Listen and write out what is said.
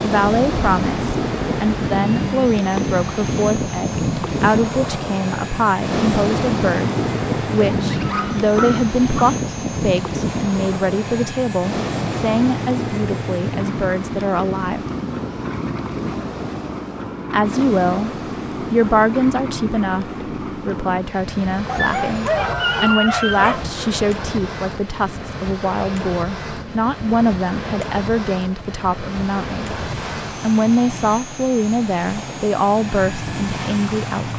Vale promised, and then Florina broke her 4th egg, out of which came a pie composed of birds, which, though they had been plucked, baked, and made ready for the table, sang as beautifully as birds that are alive. "As you will. Your bargains are cheap enough," replied Troutina, laughing, and when she laughed she showed teeth like the tusks of a wild boar. Not one of them had ever gained the top of the mountain, and when they saw Florina there they all burst into angry outcries.